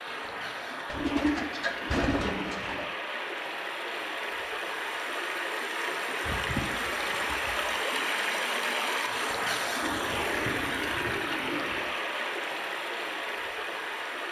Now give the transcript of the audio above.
(no speech)